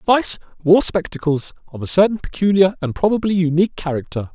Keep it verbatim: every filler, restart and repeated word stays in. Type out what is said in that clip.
Weiss wore spectacles of a certain peculiar and probably unique character.